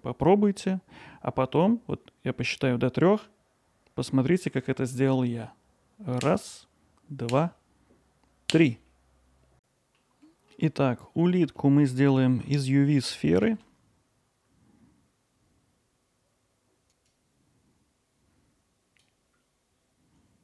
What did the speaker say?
попробуйте, а потом, вот я посчитаю до 3, посмотрите, как это сделал я. 1, 2, 3. Итак, улитку мы сделаем из UV-сферы.